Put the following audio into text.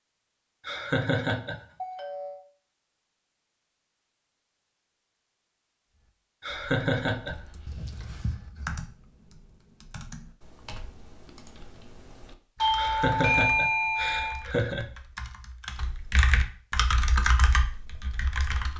(no speech)